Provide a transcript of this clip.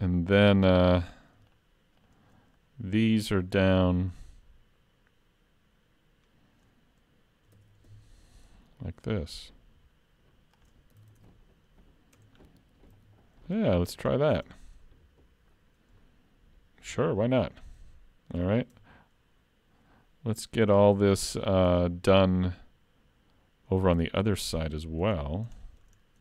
And then these are down like this. Yeah, let's try that. Sure, why not? All right. Let's get all this done over on the other side as well.